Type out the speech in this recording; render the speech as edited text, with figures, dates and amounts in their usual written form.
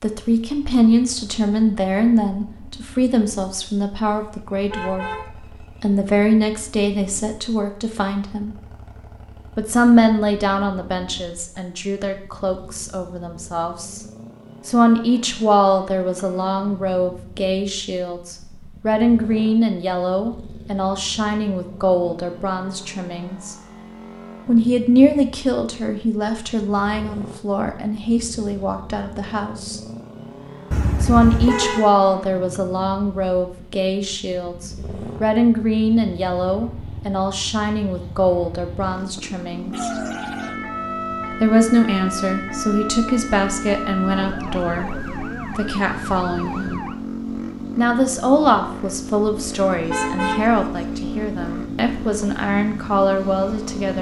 The three companions determined there and then to free themselves from the power of the Grey Dwarf, and the very next day they set to work to find him. But some men lay down on the benches and drew their cloaks over themselves. So on each wall there was a long row of gay shields, red and green and yellow, and all shining with gold or bronze trimmings. When he had nearly killed her, he left her lying on the floor and hastily walked out of the house. So on each wall there was a long row of gay shields, red and green and yellow, and all shining with gold or bronze trimmings. There was no answer, so he took his basket and went out the door, the cat following him. Now this Olaf was full of stories, and Harold liked to hear them. It was an iron collar welded together